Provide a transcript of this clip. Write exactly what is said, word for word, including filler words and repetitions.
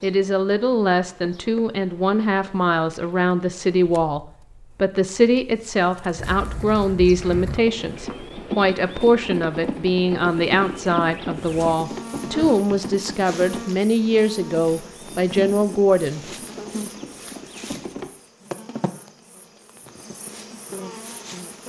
It is a little less than two and one half miles around the city wall, but the city itself has outgrown these limitations, quite a portion of it being on the outside of the wall. The tomb was discovered many years ago by General Gordon.